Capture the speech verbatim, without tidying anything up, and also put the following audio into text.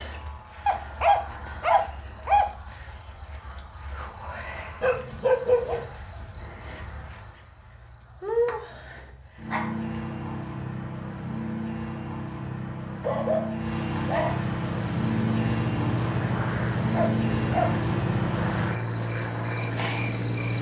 (no speech)